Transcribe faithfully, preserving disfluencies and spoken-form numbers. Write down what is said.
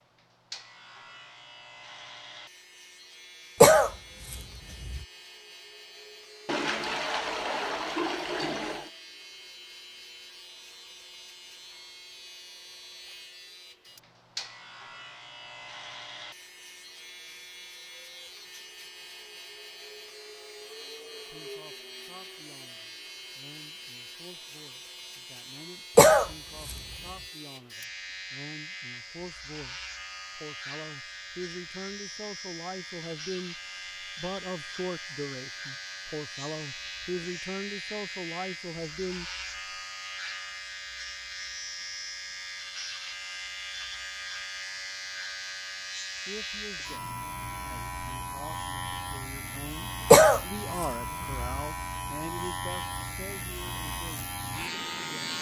And in a hoarse voice, poor fellow, his return to social life will have been but of short duration. Poor fellow, his return to social life will have been if he is dead. We are at the corral, and it is best to stay here until